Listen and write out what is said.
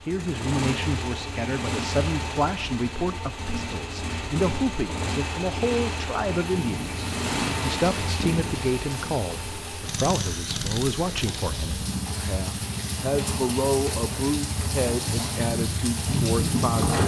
Here his ruminations were scattered by the sudden flash and report of pistols, and a whooping as if from a whole tribe of Indians. He stopped his team at the gate and called. The Fraulein of Wismar was watching for him. Has below a bruised head and attitude towards Boston.